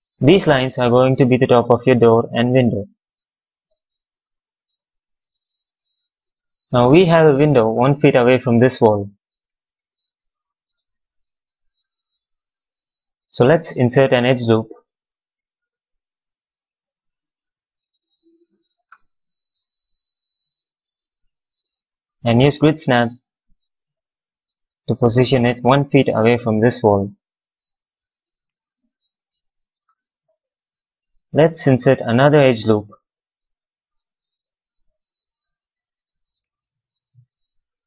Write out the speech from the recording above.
These lines are going to be the top of your door and window. Now we have a window 1 feet away from this wall. So let's insert an edge loop. And use grid snap to position it 1 feet away from this wall. Let's insert another edge loop.